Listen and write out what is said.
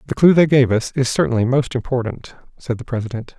"The clue they gave us is certainly most important," said the president.